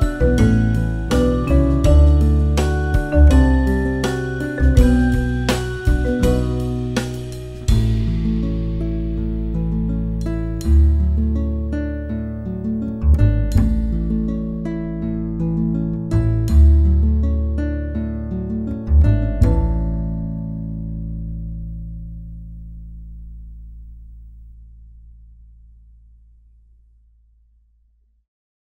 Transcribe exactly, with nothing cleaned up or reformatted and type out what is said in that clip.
(no speech)